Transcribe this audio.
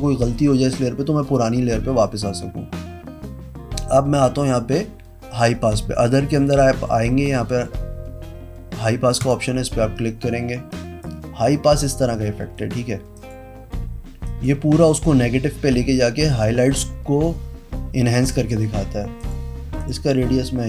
कोई गलती हो जाए इस लेयर पे तो मैं पुरानी लेयर पे वापस आ सकूँ। अब मैं आता हूँ यहाँ पे हाई पास पे, अदर के अंदर आप आएंगे, यहाँ पे हाई पास का ऑप्शन है, इस पर आप क्लिक करेंगे। हाई पास इस तरह का इफेक्ट है, ठीक है। ये पूरा उसको नेगेटिव पे लेके जाके हाईलाइट्स को इन्हेंस करके दिखाता है। इसका रेडियस मैं